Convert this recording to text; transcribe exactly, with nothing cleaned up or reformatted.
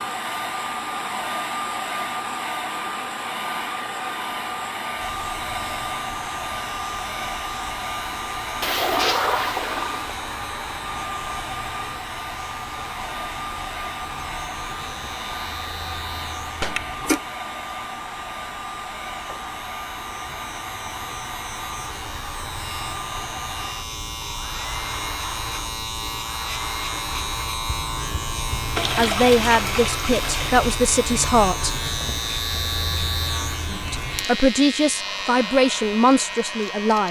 As they had this pit, that was the city's heart. A prodigious vibration, monstrously alive.